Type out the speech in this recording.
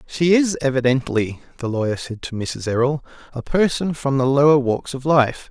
"She is evidently," the lawyer said to Mrs. Errol, "a person from the lower walks of life.